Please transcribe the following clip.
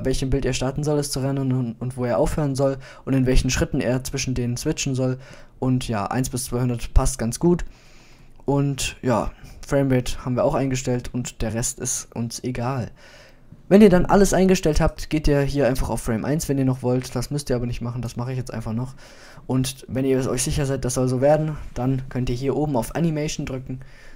welchem Bild er starten soll, es zu rennen und wo er aufhören soll und in welchen Schritten er zwischen denen switchen soll. Und ja, 1 bis 200 passt ganz gut. Und ja, Framerate haben wir auch eingestellt und der Rest ist uns egal. Wenn ihr dann alles eingestellt habt, geht ihr hier einfach auf Frame 1, wenn ihr noch wollt. Das müsst ihr aber nicht machen, das mache ich jetzt einfach noch. Und wenn ihr euch sicher seid, das soll so werden, dann könnt ihr hier oben auf Animation drücken.